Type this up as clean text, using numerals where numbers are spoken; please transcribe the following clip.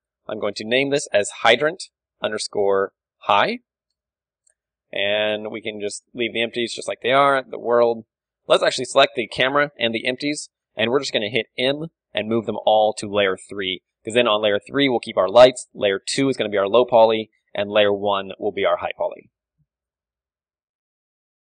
I'm going to name this as hydrant_hi. And we can just leave the empties just like they are, the world. Let's actually select the camera and the empties, and we're just going to hit M and move them all to layer 3. Because then on layer 3, we'll keep our lights, layer 2 is going to be our low poly, and layer 1 will be our high poly.